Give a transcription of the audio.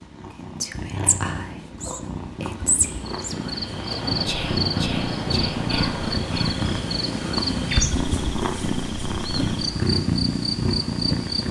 into its eyes. It sees what